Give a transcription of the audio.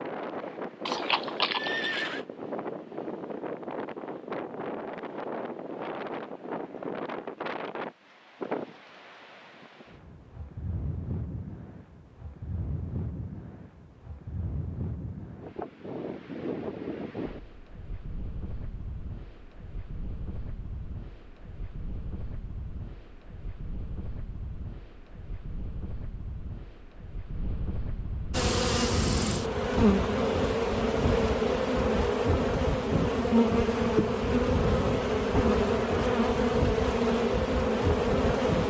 (no speech)